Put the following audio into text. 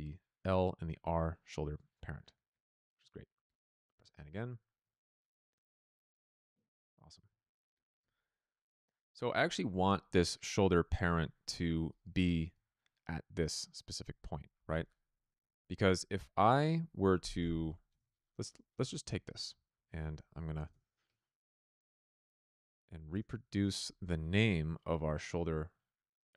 the L and the R shoulder parent, which is great. Press N again. Awesome. So I actually want this shoulder parent to be at this specific point, right? Because if I were to, let's just take this, and I'm gonna reproduce the name of our shoulder